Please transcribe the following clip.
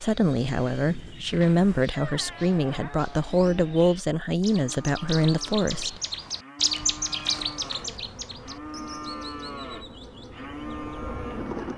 Suddenly, however, she remembered how her screaming had brought the horde of wolves and hyenas about her in the forest.